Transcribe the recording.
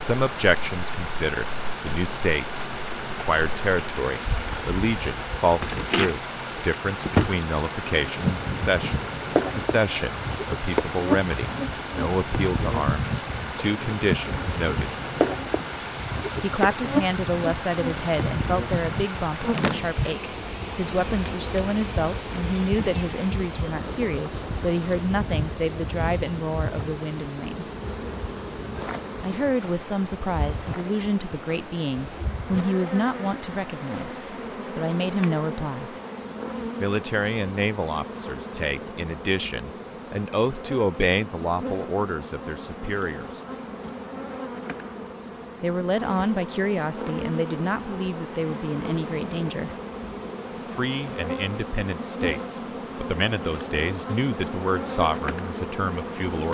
Some objections considered the new states, acquired territory, allegiance false and true, difference between nullification and secession, secession, a peaceable remedy, no appeal to arms, 2 conditions noted. He clapped his hand to the left side of his head and felt there a big bump and a sharp ache. His weapons were still in his belt, and he knew that his injuries were not serious, but he heard nothing save the drive and roar of the wind and rain. I heard with some surprise his allusion to the great being, whom he was not wont to recognize, but I made him no reply. Military and naval officers take, in addition, an oath to obey the lawful orders of their superiors. They were led on by curiosity, and they did not believe that they would be in any great danger. Free and independent states, but the men of those days knew that the word sovereign was a term of feudal